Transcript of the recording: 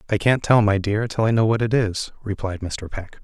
"I can't tell, my dear, till I know what it is," replied Mr. Peck.